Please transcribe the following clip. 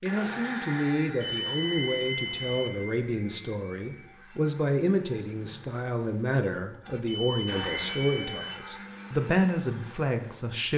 It has seemed to me that the only way to tell an Arabian story was by imitating the style and manner of the Oriental storytellers. The banners and flags are